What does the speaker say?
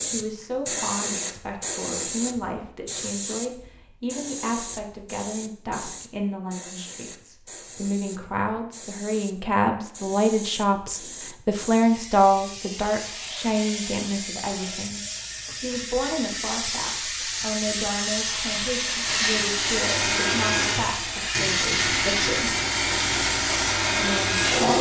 She was so fond and respectful of human life that she enjoyed even the aspect of gathering dusk in the London streets. The moving crowds, the hurrying cabs, the lighted shops, the flaring stalls, the dark, shining dampness of everything. She was born in the far south, on the Dartmouth plantation, where the spirit was not fast with slavery.